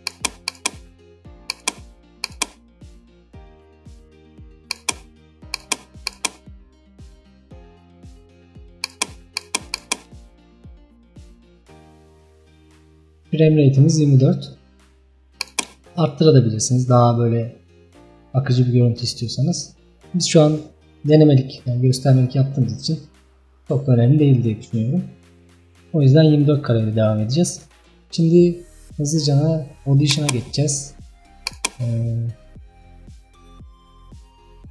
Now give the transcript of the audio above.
Frame rate'imiz 24. Arttırabilirsiniz daha böyle akıcı bir görüntü istiyorsanız. Biz şu an denemelik, yani göstermelik yaptığımız için çok önemli değil diye düşünüyorum. O yüzden 24 kareyle devam edeceğiz. Şimdi hızlıca Audition'a geçeceğiz.